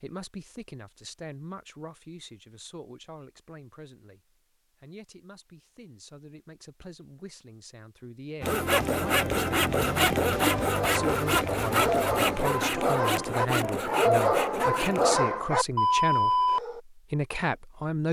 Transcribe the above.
It must be thick enough to stand much rough usage of a sort which I will explain presently, and yet it must be thin so that it makes a pleasant whistling sound through the air. Polished corners to the handle. No, I cannot see it crossing the channel. In a cap, I am no